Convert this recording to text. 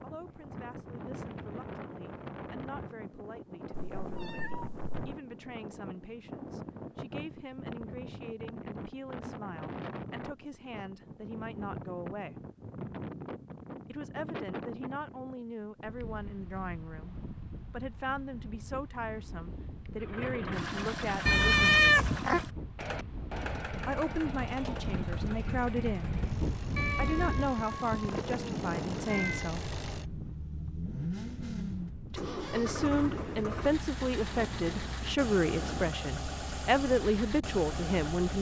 Although Prince Vasíli listened reluctantly and not very politely to the elderly lady, even betraying some impatience, she gave him an ingratiating and appealing smile and took his hand that he might not go away. It was evident that he not only knew everyone in the drawing room, but had found them to be so tiresome that it wearied him to look at or listen to. I opened my antechambers and they crowded in. I do not know how far he was justified in saying so. And assumed an offensively affected, sugary expression, evidently habitual to him when